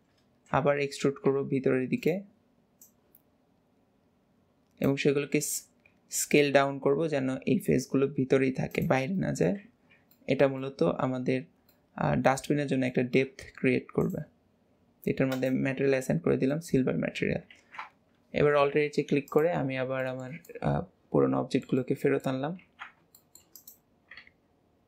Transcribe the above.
আবার এক্সট্রুড করব ভিতরের দিকে এবং সেগুলোকে স্কেল ডাউন করব যেন এই ফেসগুলো ভিতরেই থাকে, বাইরে না যায়। এটা মূলত আমাদের ডাস্টবিনের জন্য একটা ডেপথ ক্রিয়েট করবে। এটার মধ্যে ম্যাটেরিয়াল অ্যাসাইন করে দিলাম সিলভার ম্যাটেরিয়াল। এবার অল্টারেটে ক্লিক করে আমি আবার আমার পুরোনো অবজেক্টগুলোকে ফেরত আনলাম।